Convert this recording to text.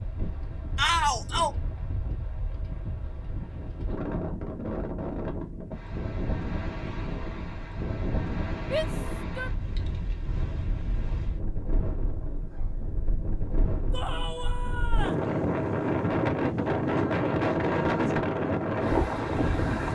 Ow! Ow! It's good.